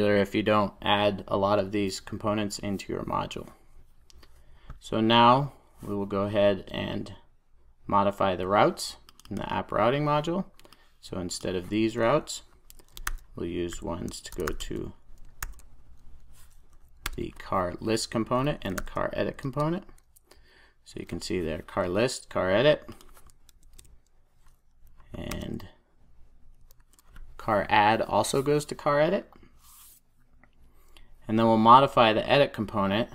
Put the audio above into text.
if you don't add a lot of these components into your module. So now we will go ahead and modify the routes in the app routing module. So instead of these routes, we'll use ones to go to the car list component and the car edit component. So you can see there, car list, car edit, and car add also goes to car edit. And then we'll modify the edit component